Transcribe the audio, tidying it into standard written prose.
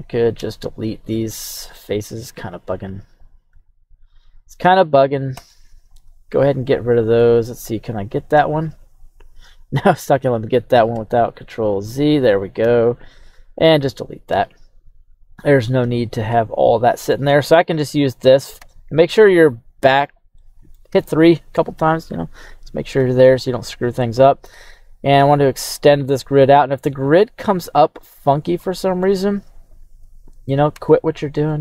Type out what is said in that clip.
Could just delete these faces. Kind of bugging. It's kind of bugging. Go ahead and get rid of those. Let's see, can I get that one? No, it's not gonna let me get that one without Control Z. There we go. And just delete that. There's no need to have all that sitting there. So I can just use this. Make sure you're back. Hit 3 a couple times, you know. Just make sure you're there so you don't screw things up. And I want to extend this grid out. And if the grid comes up funky for some reason, you know, quit what you're doing.